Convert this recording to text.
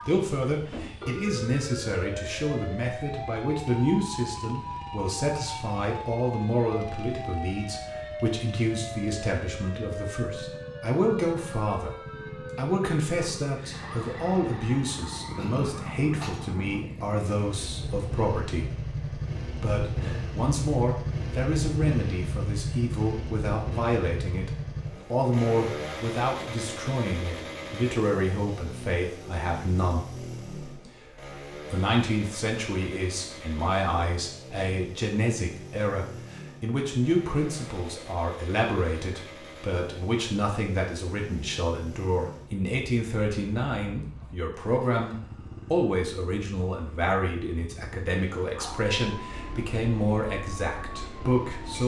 Still further, it is necessary to show the method by which the new system will satisfy all the moral and political needs which induced the establishment of the first. I will go farther. I will confess that of all abuses, the most hateful to me are those of property. But once more, there is a remedy for this evil without violating it, all the more without destroying it. Literary hope and faith I have none. The 19th century is, in my eyes, a genesic era, in which new principles are elaborated, but in which nothing that is written shall endure. In 1839, your program, always original and varied in its academical expression, became more exact. Book so